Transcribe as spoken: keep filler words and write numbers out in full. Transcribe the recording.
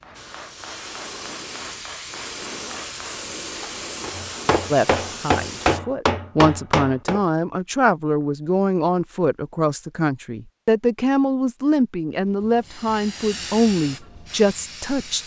Left hind foot. Once upon a time, a traveler was going on foot across the country. That the camel was limping and the left hind foot only just touched